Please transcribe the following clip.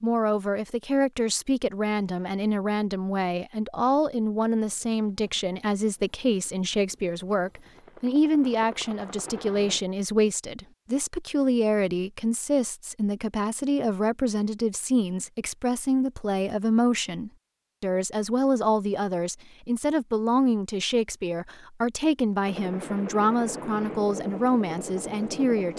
Moreover, if the characters speak at random and in a random way, and all in one and the same diction, as is the case in Shakespeare's work, then even the action of gesticulation is wasted. This peculiarity consists in the capacity of representative scenes expressing the play of emotion. As well as all the others, instead of belonging to Shakespeare, are taken by him from dramas, chronicles, and romances anterior